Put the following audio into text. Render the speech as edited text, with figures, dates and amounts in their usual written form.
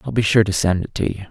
I'll be sure to send it to you.